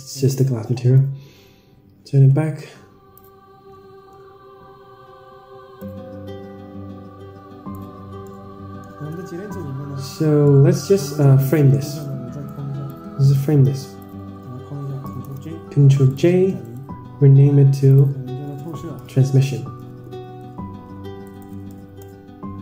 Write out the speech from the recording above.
It's just the glass material. Turn it back. So let's just frame this. Let's just frame this. Control J, rename it to transmission.